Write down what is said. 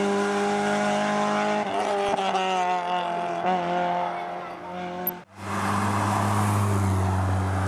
(no speech)